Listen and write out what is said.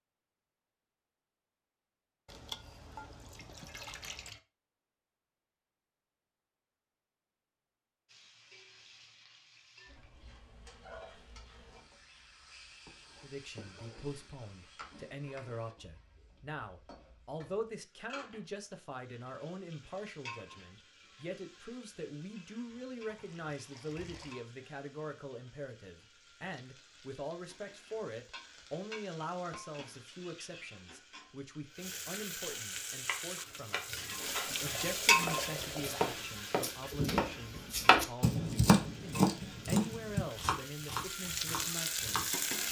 Prediction be postponed to any other object. Now, although this cannot be justified in our own impartial judgment, yet it proves that we do really recognize the validity of the categorical imperative, and, with all respect for it, only allow ourselves a few exceptions, which we think unimportant and forced from us. Objective necessity of action from obligation is called duty. Anywhere else than in the fitness of its maxim,